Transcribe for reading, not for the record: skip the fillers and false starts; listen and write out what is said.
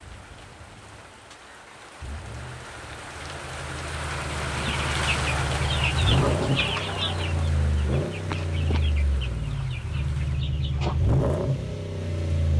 (no speech)